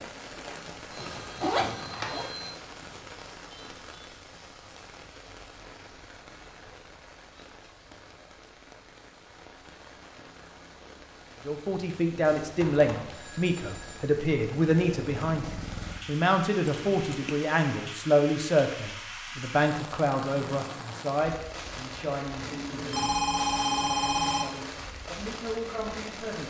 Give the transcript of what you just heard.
You're 40 feet down its dim length. Miko had appeared, with Anita behind him. We mounted at a 40-degree angle, slowly circling, with a bank of clouds over us to the side and the shining sea to the east. But Miko will come to his presence